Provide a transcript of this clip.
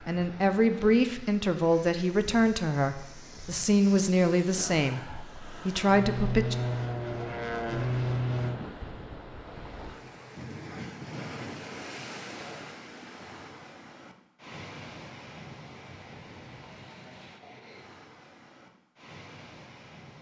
and in every brief interval that he returned to her, the scene was nearly the same. He tried to